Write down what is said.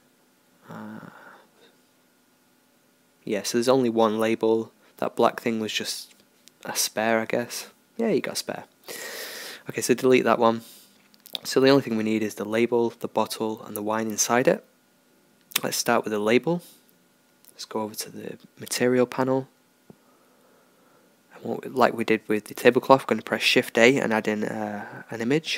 Yeah, so there's only one label. That black thing was just a spare, I guess. Yeah, you got a spare. Okay, so delete that one. So the only thing we need is the label, the bottle, and the wine inside it. Let's start with the label. Let's go over to the material panel. And like we did with the tablecloth, we're going to press Shift A and add in an image.